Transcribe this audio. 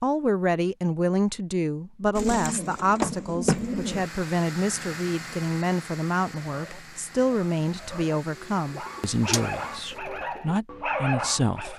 All were ready and willing to do, but alas, the obstacles which had prevented Mr. Reed getting men for the mountain work still remained to be overcome. It's injurious, not in itself,